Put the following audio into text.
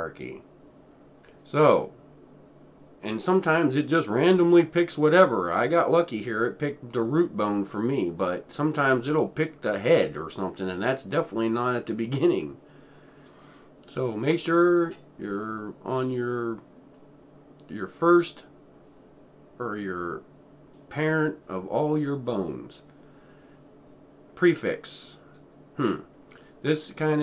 hierarchy. So, and sometimes it just randomly picks whatever. I got lucky here, it picked the root bone for me, but sometimes it'll pick the head or something, and that's definitely not at the beginning. So make sure you're on your first or your parent of all your bones. Prefix. This kind of